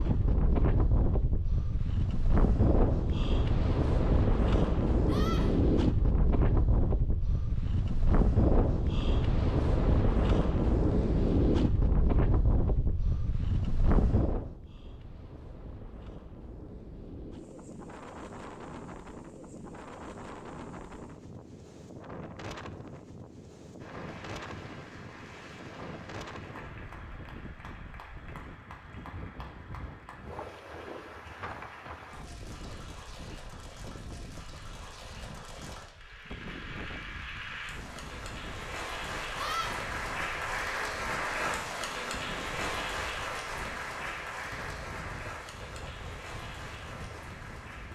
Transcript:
(no speech)